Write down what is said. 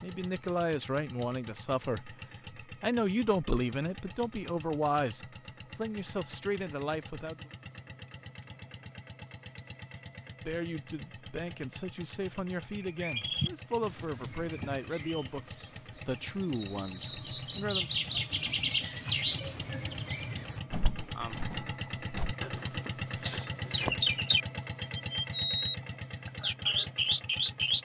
Maybe Nikolai is right in wanting to suffer. I know you don't believe in it, but don't be overwise. Fling yourself straight into life without bear you to bank and set you safe on your feet again. He was full of fervor, prayed at night, read the old books, the true ones, and read them.